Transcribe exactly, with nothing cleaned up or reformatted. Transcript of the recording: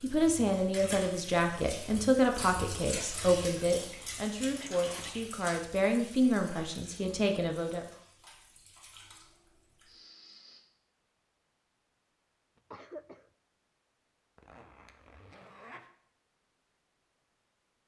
He put his hand in the inside of his jacket and took out a pocket case, opened it, and drew forth the two cards bearing the finger impressions he had taken of Odette.